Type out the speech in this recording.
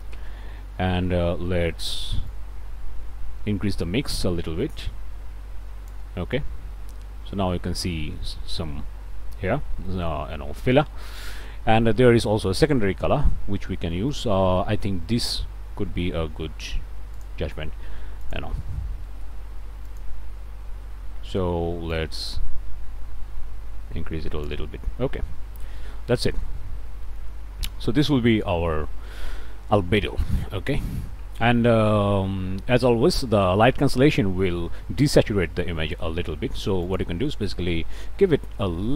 and let's increase the mix a little bit. Okay, so now you can see some here filler, and there is also a secondary color which we can use. I think this could be a good judgment, so let's increase it a little bit. Okay, that's it. So this will be our albedo. Okay, and as always, the light cancellation will desaturate the image a little bit. So what you can do is basically give it a